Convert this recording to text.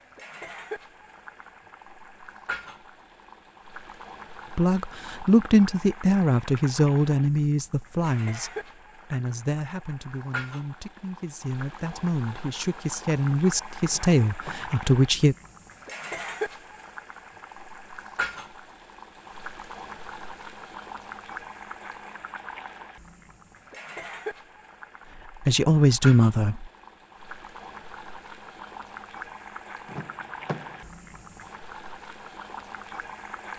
Plug looked into the air after his old enemies, the flies, and as there happened to be one of them tickling his ear at that moment, he shook his head and whisked his tail, after which he "As you always do, Mother."